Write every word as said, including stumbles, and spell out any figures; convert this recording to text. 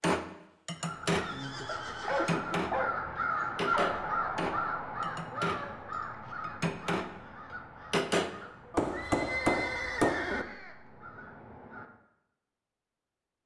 (no speech)